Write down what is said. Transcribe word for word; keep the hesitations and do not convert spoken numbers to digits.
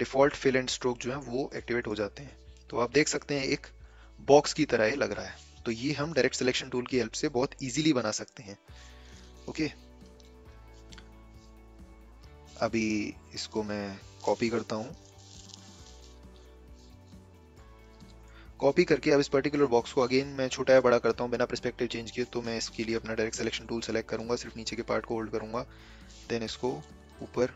Default fill and stroke जो है वो एक्टिवेट हो जाते हैं। तो आप देख सकते हैं एक बॉक्स की तरह लग रहा है। तो ये हम डायरेक्ट सिलेक्शन टूल की हेल्प से बहुत इजीली बना सकते हैं। ओके, अभी इसको मैं कॉपी करता हूं। कॉपी करके अब इस पर्टिकुलर बॉक्स को अगेन मैं छोटा या बड़ा करता हूं बिना पर्सपेक्टिव चेंज किए। तो मैं इसके लिए अपना डायरेक्ट सिलेक्शन टूल सेलेक्ट करूंगा, सिर्फ नीचे के पार्ट को होल्ड करूंगा, देन इसको ऊपर